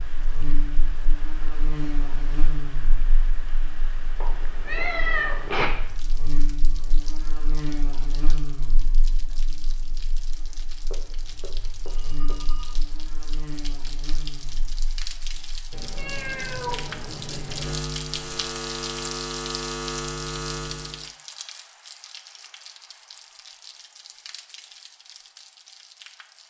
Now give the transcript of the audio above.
(no speech)